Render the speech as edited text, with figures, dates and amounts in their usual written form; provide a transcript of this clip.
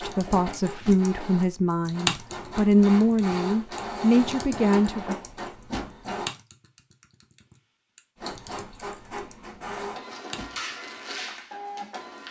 the thoughts of food from his mind. But in the morning, nature began to